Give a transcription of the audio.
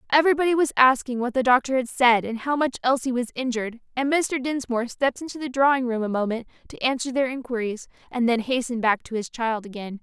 Everybody was asking what the doctor had said and how much Elsie was injured, and Mr. Dinsmore stepped into the drawing-room a moment to answer their inquiries, and then hastened back to his child again.